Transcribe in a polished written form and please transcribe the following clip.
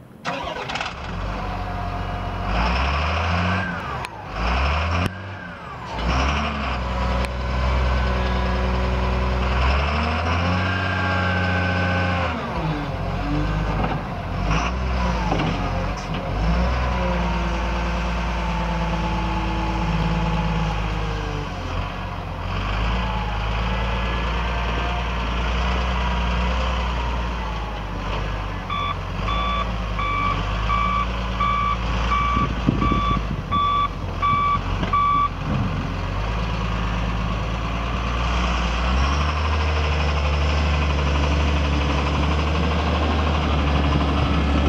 (no speech)